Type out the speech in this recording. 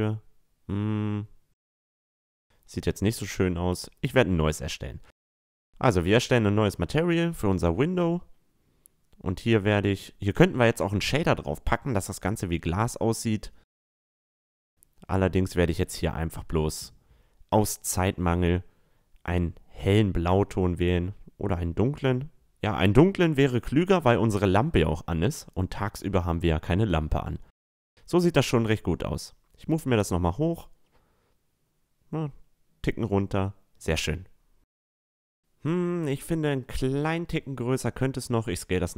Sieht jetzt nicht so schön aus. Ich werde ein neues erstellen. Also wir erstellen ein neues Material für unser Window. Und hier könnten wir jetzt auch einen Shader drauf packen, dass das Ganze wie Glas aussieht. Allerdings werde ich jetzt hier einfach bloß aus Zeitmangel einen hellen Blauton wählen oder einen dunklen. Ja, einen dunklen wäre klüger, weil unsere Lampe ja auch an ist und tagsüber haben wir ja keine Lampe an. So sieht das schon recht gut aus. Ich move mir das nochmal hoch. Ticken runter. Sehr schön. Ich finde, einen kleinen Ticken größer könnte es noch. Ich scale das